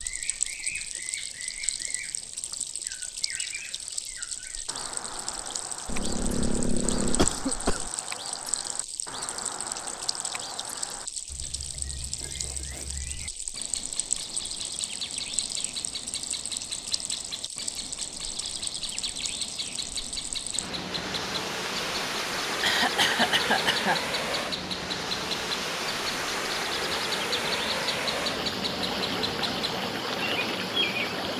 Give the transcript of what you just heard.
(no speech)